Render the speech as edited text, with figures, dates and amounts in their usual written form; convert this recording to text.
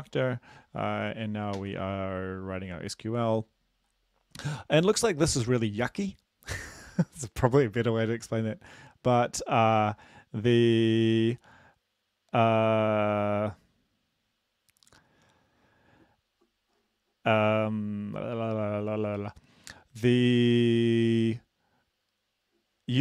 and now we are writing our SQL. And it looks like this is really yucky. It's probably a better way to explain it. But the